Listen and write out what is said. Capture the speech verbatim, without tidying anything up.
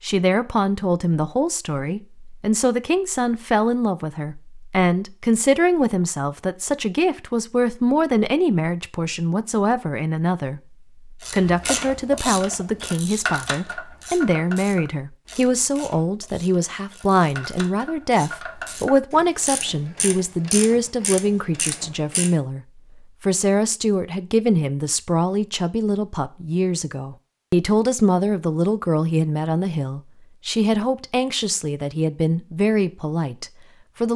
She thereupon told him the whole story, and so the king's son fell in love with her, and, considering with himself that such a gift was worth more than any marriage portion whatsoever in another, conducted her to the palace of the king his father, and there married her. He was so old that he was half blind and rather deaf, but with one exception, he was the dearest of living creatures to Geoffrey Miller, for Sarah Stuart had given him the sprawly, chubby little pup years ago. He told his mother of the little girl he had met on the hill. She had hoped anxiously that he had been very polite, for the